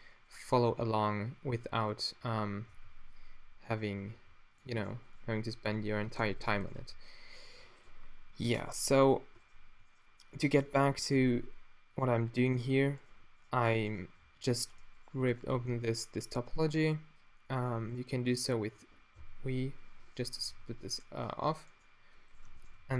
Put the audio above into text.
follow along without having to spend your entire time on it. Yeah, so to get back to what I'm doing here, I just ripped open this topology. You can do so with just to split this off, and